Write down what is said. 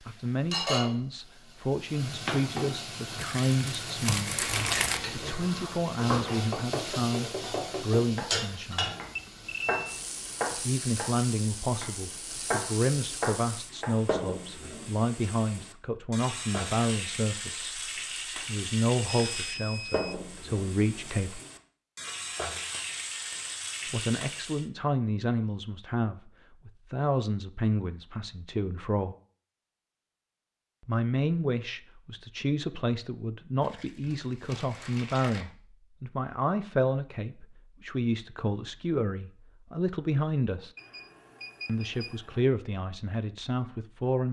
After many frowns, Fortune has treated us with the kindest smile. For 24 hours we have had a calm, brilliant sunshine. Even if landing were possible, the grimmest crevassed snow slopes lie behind, cut one off from the barrier surface. There is no hope of shelter till we reach Cape. What an excellent time these animals must have, with thousands of penguins passing to and fro. My main wish was to choose a place that would not be easily cut off from the barrier, and my eye fell on a cape which we used to call the Skuary, a little behind us. And the ship was clear of the ice and headed south with 4